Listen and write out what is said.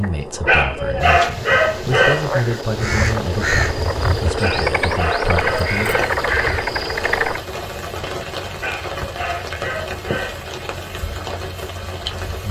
inmates have done for a nation, was designated by the Roman Empire as method of practicability.